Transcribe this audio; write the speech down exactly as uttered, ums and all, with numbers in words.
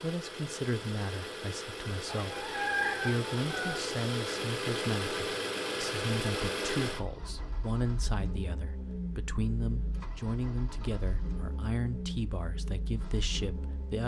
Let us consider the matter, I said to myself. We are going to ascend the Sneakers Mountain. This is made up of two halls, one inside the other. Between them, joining them together, are iron T-bars that give this ship the